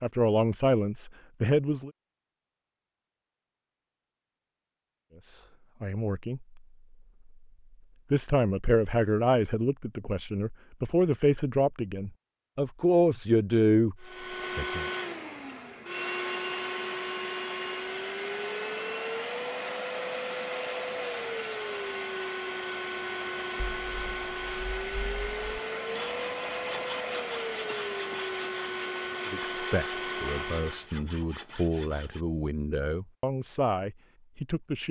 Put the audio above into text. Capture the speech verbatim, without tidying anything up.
After a long silence, the head was lifted. Yes, I am working. This time a pair of haggard eyes had looked at the questioner before the face had dropped again. Of course you do. Expect for a person who would fall out of a window. Long sigh, he took the sheet.